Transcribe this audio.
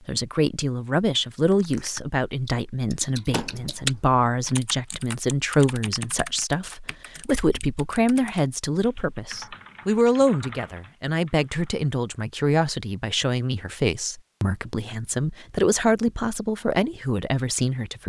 There's a great deal of rubbish of little use about indictments and abatements and bars and ejectments and trovers and such stuff, with which people cram their heads to little purpose. We were alone together, and I begged her to indulge my curiosity by showing me her face, remarkably handsome that it was hardly possible for any who had ever seen her to